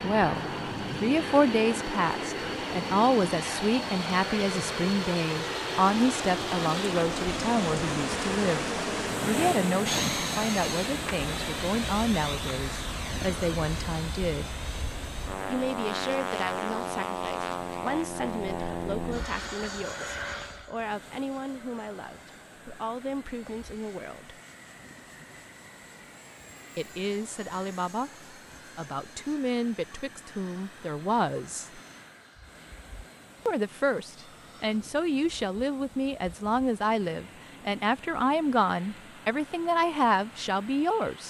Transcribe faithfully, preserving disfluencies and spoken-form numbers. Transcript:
Well, three or four days passed, and all was as sweet and happy as a spring day. On he stepped along the road to the town where he used to live, for he had a notion to find out whether things were going on nowadays as they one time did. You may be assured that I will not sacrifice one sentiment of local attachment of yours, or of anyone whom I loved, for all the improvements in the world. It is, said Ali Baba, about two men betwixt whom there was. You are the first, and so you shall live with me as long as I live, and after I am gone, everything that I have shall be yours.